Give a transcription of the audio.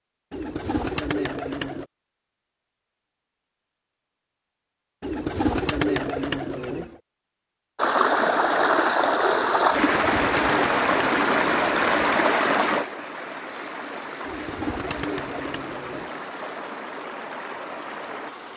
(no speech)